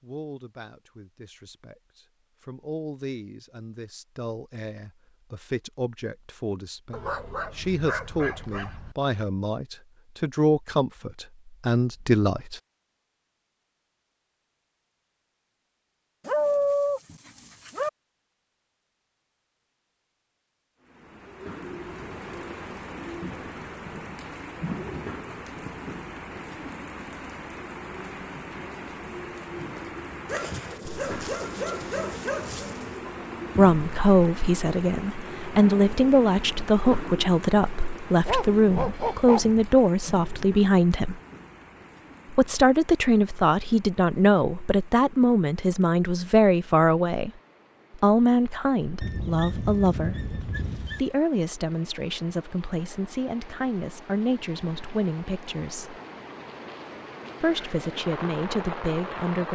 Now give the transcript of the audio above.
walled about with disrespect. From all these and this dull air, a fit object for despair, she hath taught me, by her might, to draw comfort and delight. "Rum Cove," he said again, and lifting the latch to the hook which held it up, left the room, closing the door softly behind him. What started the train of thought he did not know, but at that moment his mind was very far away. All mankind love a lover. The earliest demonstrations of complacency and kindness are nature's most winning pictures. First visit she had made to the big underground